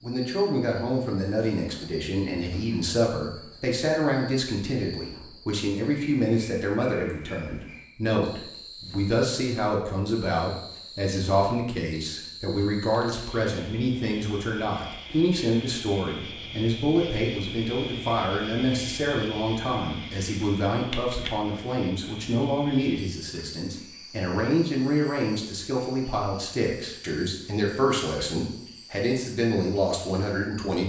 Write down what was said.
When the children got home from the nutting expedition and had eaten supper, they sat around discontentedly, wishing every few minutes that their mother had returned. Note: we thus see how it comes about, as is often the case, that we regard as present many things which are not. Finius ended the story, and his bullet pate was bent over the fire an unnecessarily long time, as he blew valiant puffs upon the flames which no longer needed his assistance, and arranged and rearranged the skillfully piled sticks. In their first lesson, had incidentally lost 120